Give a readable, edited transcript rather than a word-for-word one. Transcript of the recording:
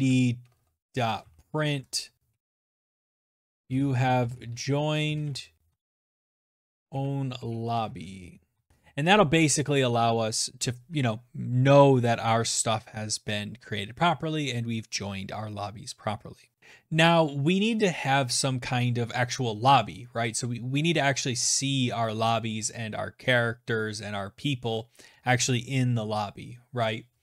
id.print. You have joined own lobby. And that'll basically allow us to, know that our stuff has been created properly and we've joined our lobbies properly. Now we need to have some kind of actual lobby, right? So we need to actually see our lobbies and our characters and our people actually in the lobby, right?